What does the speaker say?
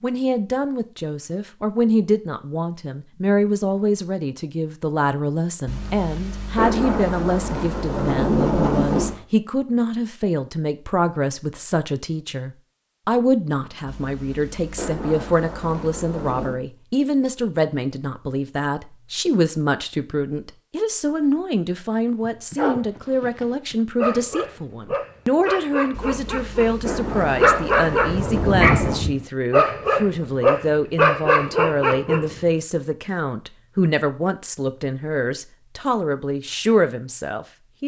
When he had done with Joseph, or when he did not want him, Mary was always ready to give the latter a lesson. And had he been a less gifted man than he was, he could not have failed to make progress with such a teacher. I would not have my reader take Sepia for an accomplice in the robbery. Even Mr. Redmain did not believe that. She was much too prudent. It is so annoying to find what seemed a clear recollection prove a deceitful one. Nor did her inquisitor fail to surprise the uneasy glances she threw, furtively though involuntarily, in the face of the Count, who never once looked in hers, tolerably sure of himself.